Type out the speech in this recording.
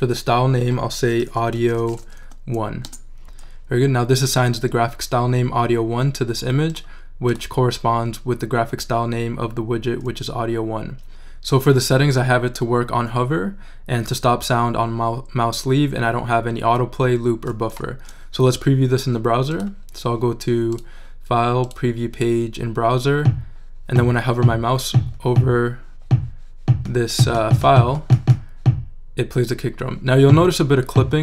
For the style name, I'll say audio 1. Very good. Now this assigns the graphic style name audio 1 to this image, which corresponds with the graphic style name of the widget, which is audio 1. So for the settings, I have it to work on hover and to stop sound on mouse leave, and I don't have any autoplay, loop, or buffer. So let's preview this in the browser. So I'll go to File, Preview Page in Browser, and then when I hover my mouse over this file, it plays a kick drum. Now you'll notice a bit of clipping